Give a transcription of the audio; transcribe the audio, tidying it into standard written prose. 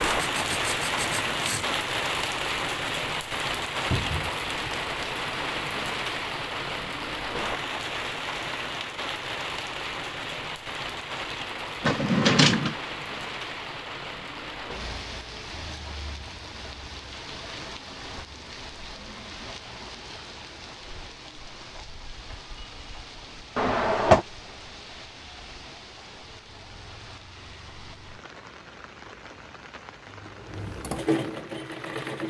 (no speech)